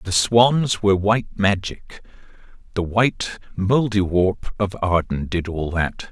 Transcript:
The swans were white magic. The white Mouldiwarp of Arden did all that.